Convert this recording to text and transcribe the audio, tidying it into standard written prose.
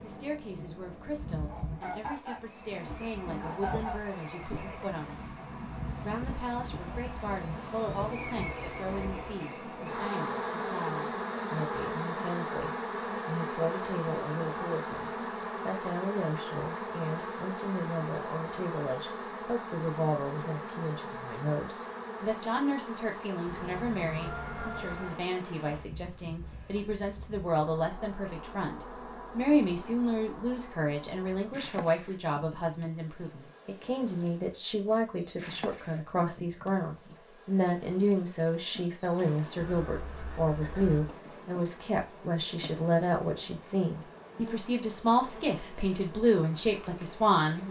The staircases were of crystal, and every separate stair sang like a woodland bird as you put your foot on it. Round the palace were great gardens full of all the plants that grow in the sea, with animals and flowers. I had eaten mechanically, and had brought a table under the curtain, sat down on the lampshade, and, resting the rumble on the table edge, poked the revolver within a few inches of my nose. That John nurses hurt feelings whenever Mary punctures his vanity by suggesting that he presents to the world a less than perfect front, Mary may soon lose courage and relinquish her wifely job of husband improvement. It came to me that she likely took a shortcut across these grounds, and that in doing so she fell in with Sir Gilbert, or with you, and was kept lest she should let out what she'd seen. He perceived a small skiff painted blue and shaped like a swan,